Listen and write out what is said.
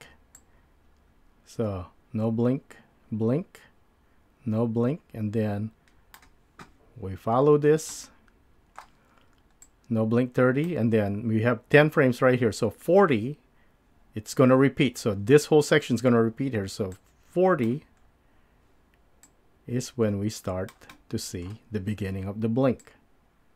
blink. So no blink, blink, no blink, and then we follow this. No blink 30, and then we have 10 frames right here. So 40, it's going to repeat. So this whole section is going to repeat here. So 40 is when we start to see the beginning of the blink.